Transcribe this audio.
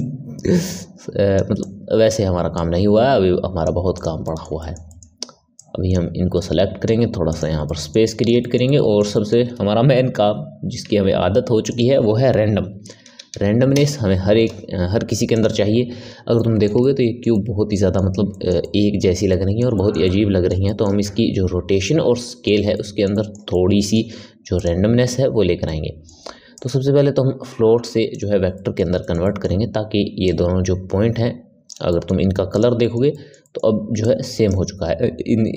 मतलब वैसे हमारा काम नहीं हुआ है, अभी हमारा बहुत काम पड़ा हुआ है। अभी हम इनको सेलेक्ट करेंगे, थोड़ा सा यहाँ पर स्पेस क्रिएट करेंगे और सबसे हमारा मेन काम जिसकी हमें आदत हो चुकी है वो है रैंडमनेस। हमें हर किसी के अंदर चाहिए। अगर तुम देखोगे तो ये क्यूब बहुत ही ज़्यादा मतलब एक जैसी लग रही है और बहुत ही अजीब लग रही हैं, तो हम इसकी जो रोटेशन और स्केल है उसके अंदर थोड़ी सी जो रैंडमनेस है वो लेकर आएंगे। तो सबसे पहले तो हम फ्लोट से जो है वेक्टर के अंदर कन्वर्ट करेंगे ताकि ये दोनों जो पॉइंट हैं अगर तुम इनका कलर देखोगे तो अब जो है सेम हो चुका है।